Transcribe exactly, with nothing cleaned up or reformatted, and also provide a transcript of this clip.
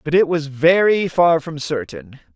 but it was very far from certain.